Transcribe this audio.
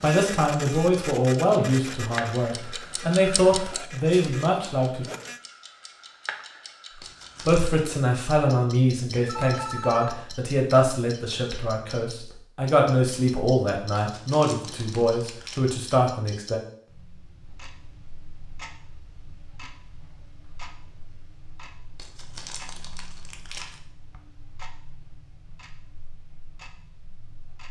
By this time the boys were all well used to hard work, and they thought they would much like to. Both Fritz and I fell on our knees and gave thanks to God that he had thus led the ship to our coast. I got no sleep all that night, nor did the two boys, who were to start the next day.